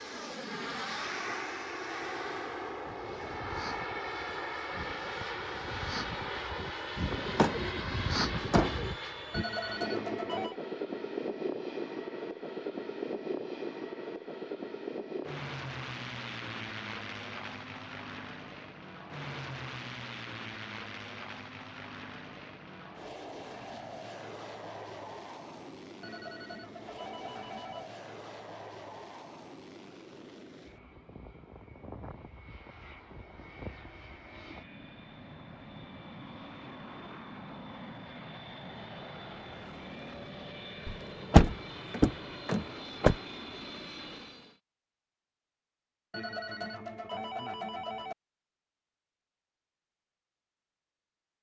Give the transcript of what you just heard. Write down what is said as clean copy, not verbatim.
(no speech)